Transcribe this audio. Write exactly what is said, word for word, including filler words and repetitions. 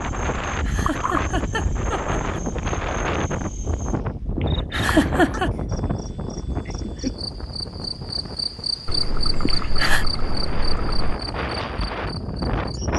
(no speech)